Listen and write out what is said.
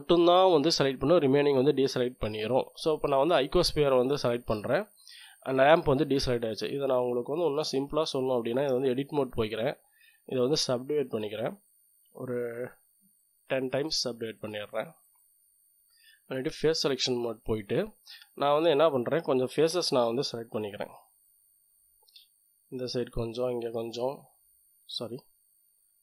மட்டும்தான் வந்து செலக்ட் பண்ணும், ரிமைனிங் வந்து டீசெலக்ட் பண்ணிடும். ஸோ இப்போ நான் வந்து ஐகோஸ்பியரை வந்து செலக்ட் பண்ணுறேன், லேம்ப் வந்து டீசெலக்ட் ஆகிடுச்சு. இதை நான் உங்களுக்கு வந்து இன்னும் சிம்பிளாக சொல்லணும் அப்படின்னா இதை வந்து எடிட் மோட் போய்க்கிறேன், இதை வந்து சப்டிவைட் பண்ணிக்கிறேன், ஒரு 10 times சப்டிவைட் பண்ணிடுறேன். பண்ணிவிட்டு ஃபேஸ் செலெக்ஷன் மோட் போயிட்டு நான் வந்து என்ன பண்ணுறேன், கொஞ்சம் ஃபேஸஸ் நான் வந்து செலக்ட் பண்ணிக்கிறேன். இந்த சைடு கொஞ்சம், இங்கே கொஞ்சம், சாரி